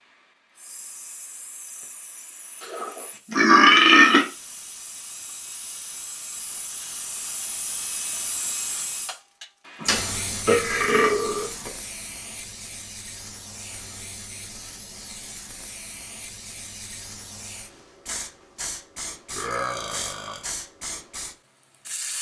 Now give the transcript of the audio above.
(no speech)